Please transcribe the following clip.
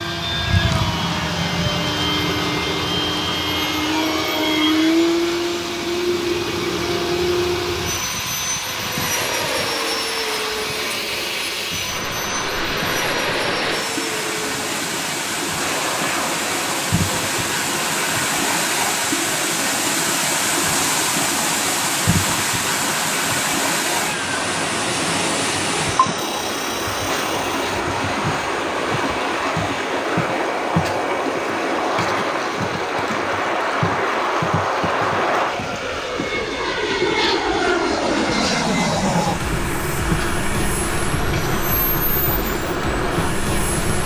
(no speech)